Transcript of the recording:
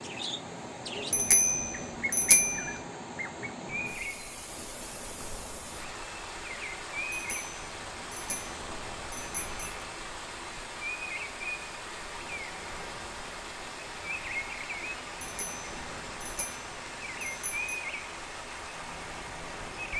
(no speech)